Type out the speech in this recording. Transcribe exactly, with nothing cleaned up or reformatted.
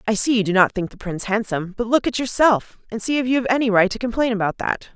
I see you do not think the prince handsome, but look at yourself, and see if you have any right to complain about that.